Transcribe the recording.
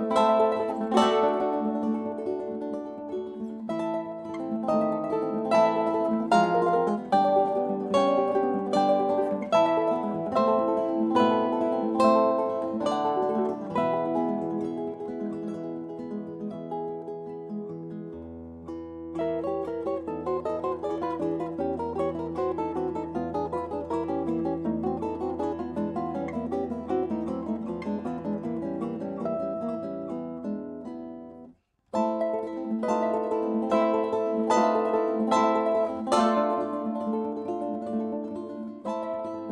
(no speech)